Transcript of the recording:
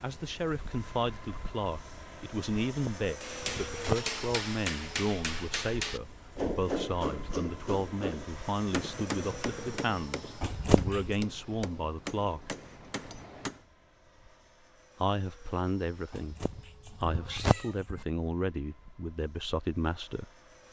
As the Sheriff confided to Clark, it was an even bet that the first 12 men drawn were safer for both sides than the 12 men who finally stood with uplifted hands and were again sworn by the clerk. "I have planned everything. I have settled everything already with their besotted master.